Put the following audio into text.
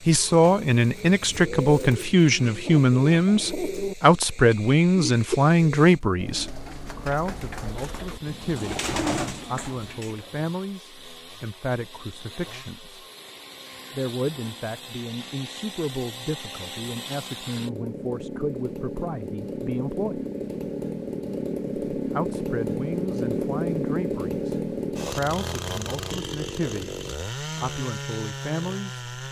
He saw in an inextricable confusion of human limbs, outspread wings and flying draperies, crowds of tumultuous nativities, opulent holy families, emphatic crucifixions. There would, in fact, be an insuperable difficulty in ascertaining when force could with propriety be employed. Outspread wings and flying draperies, crowds of tumultuous nativities, opulent holy families,